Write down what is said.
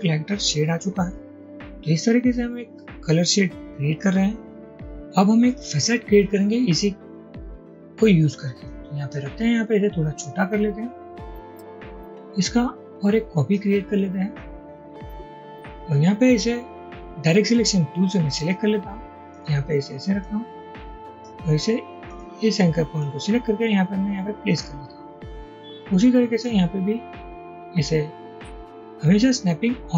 प्लैंटर shade आ चुका है। तो इस तरीके से हम एक कलर शेड क्रिएट कर रहे हैं। अब हम एक फैसेट क्रिएट करेंगे इसी को यूज करके। तो यहाँ पे रखते हैं, यहाँ पे इसे थोड़ा छोटा कर लेते हैं, इसका और एक कॉपी क्रिएट कर लेते हैं और यहाँ पे इसे डायरेक्ट सिलेक्शन टूल से मैं सिलेक्ट कर लेता हूँ। यहाँ पे इसे ऐसे रखता हूँ और इसे इस एंकर पॉइंट को सिलेक्ट करके यहाँ पे मैं यहाँ पे प्लेस कर लेता हूँ। उसी तरीके से यहाँ पे भी इसे हमेशा स्नैपिंग